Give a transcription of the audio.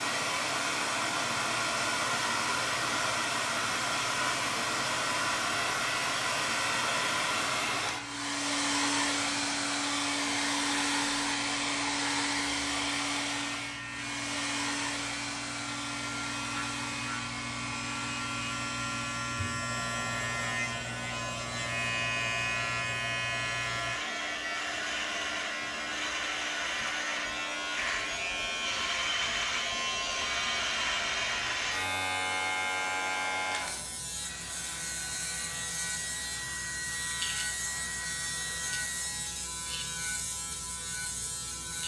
(no speech)